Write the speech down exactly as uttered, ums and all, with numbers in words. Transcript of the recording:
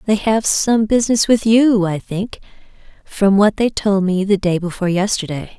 They have some business with you, I think, from what they told me the day before yesterday.